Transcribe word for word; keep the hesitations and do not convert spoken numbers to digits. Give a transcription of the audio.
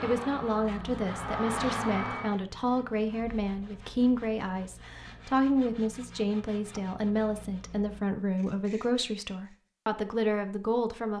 It was not long after this that Mister Smith found a tall, gray-haired man with keen gray eyes talking with Missus Jane Blaisdell and Millicent in the front room over the grocery store. Caught the glitter of the gold from a